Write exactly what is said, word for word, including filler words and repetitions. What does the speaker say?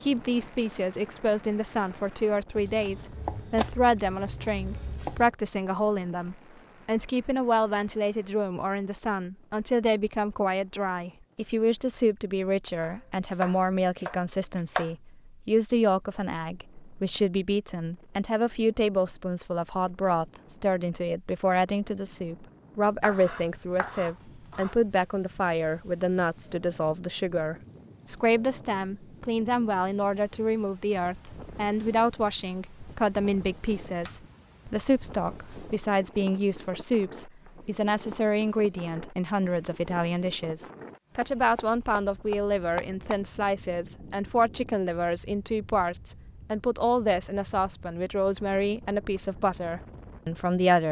Keep these pieces exposed in the sun for two or three days, then thread them on a string, practicing a hole in them, and keep in a well-ventilated room or in the sun until they become quite dry. If you wish the soup to be richer and have a more milky consistency, use the yolk of an egg, which should be beaten, and have a few tablespoonfuls of hot broth stirred into it before adding to the soup. Rub everything through a sieve and put back on the fire with the nuts to dissolve the sugar. Scrape the stem, clean them well in order to remove the earth, and, without washing, cut them in big pieces. The soup stock, besides being used for soups, is a necessary ingredient in hundreds of Italian dishes. Cut about one pound of veal liver in thin slices and four chicken livers in two parts, and put all this in a saucepan with rosemary and a piece of butter. And from the other